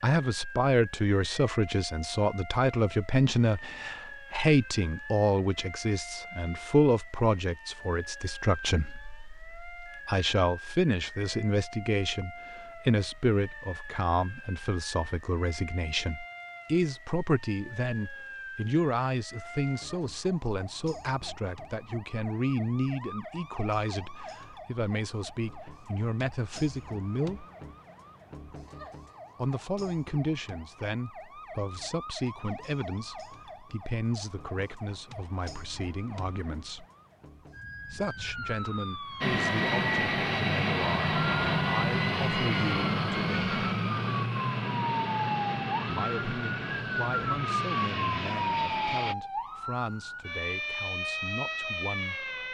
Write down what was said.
I have aspired to your suffrages and sought the title of your pensioner, hating all which exists and full of projects for its destruction. I shall finish this investigation in a spirit of calm and philosophical resignation. Is property, then, in your eyes, a thing so simple and so abstract that you can re-knead and equalize it, if I may so speak, in your metaphysical mill? On the following conditions, then, of subsequent evidence, depends the correctness of my preceding arguments. Such, gentlemen, is the object of the memoir I offer you today. In my opinion, why among so many men of talent, France today counts not one